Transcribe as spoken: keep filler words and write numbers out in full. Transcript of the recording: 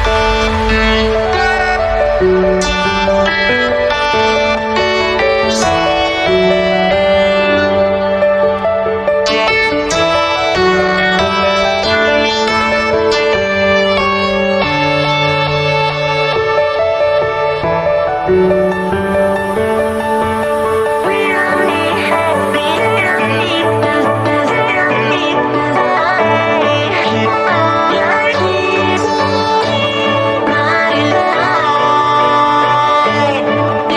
(no speech)